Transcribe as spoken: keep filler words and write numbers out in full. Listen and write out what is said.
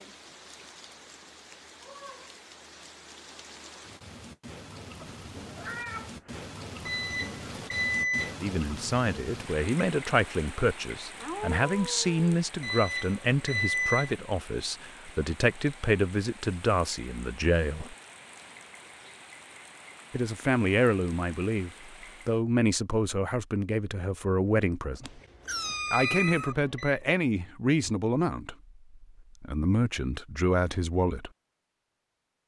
Even inside it, where he made a trifling purchase, and having seen Mister Grafton enter his private office, the detective paid a visit to Darcy in the jail. It is a family heirloom, I believe, though many suppose her husband gave it to her for a wedding present. I came here prepared to pay any reasonable amount. And the merchant drew out his wallet.